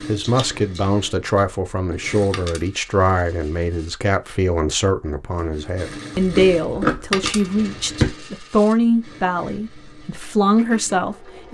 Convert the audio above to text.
His musket bounced a trifle from his shoulder at each stride and made his cap feel uncertain upon his head. And Dale, till she reached the thorny valley and flung herself